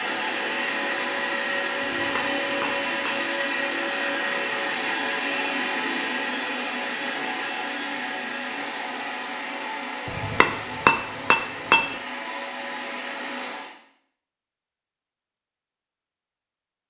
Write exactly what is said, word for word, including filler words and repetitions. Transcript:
(no speech)